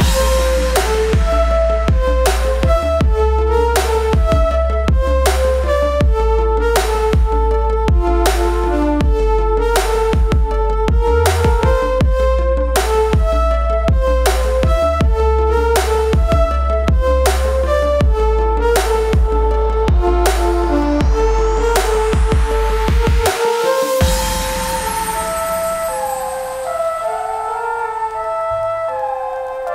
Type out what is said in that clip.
(no speech)